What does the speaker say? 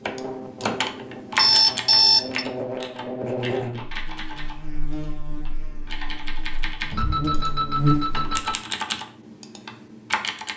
(no speech)